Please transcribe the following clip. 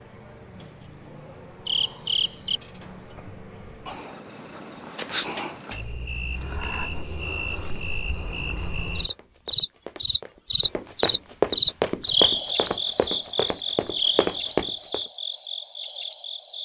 (no speech)